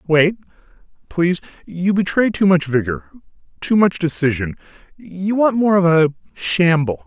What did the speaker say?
Wait. Please, you betray too much vigor, too much decision. You want more of a shamble.